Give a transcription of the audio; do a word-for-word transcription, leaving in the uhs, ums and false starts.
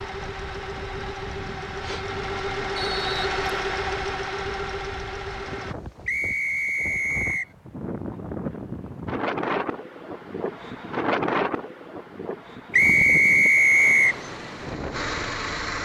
(no speech)